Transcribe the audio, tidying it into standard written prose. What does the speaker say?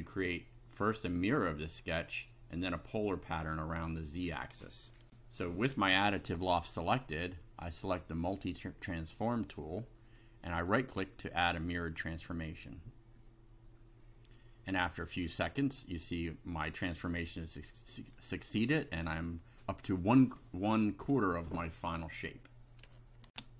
create first a mirror of the sketch and then a polar pattern around the z-axis. So with my additive loft selected, I select the multi-transform tool and I right-click to add a mirrored transformation. And after a few seconds, you see my transformation has succeeded and I'm up to one quarter of my final shape.